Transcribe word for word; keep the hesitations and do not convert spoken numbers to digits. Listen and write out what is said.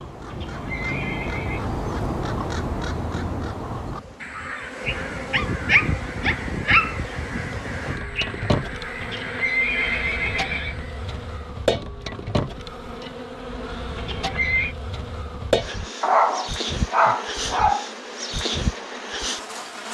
(no speech)